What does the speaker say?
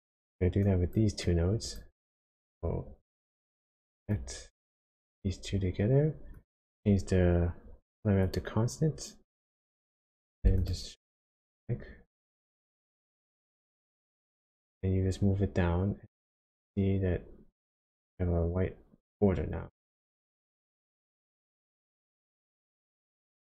I do that with these two nodes. So connect these two together, change the color ramp to constant, and just click. And you just move it down. See that we have a white border now.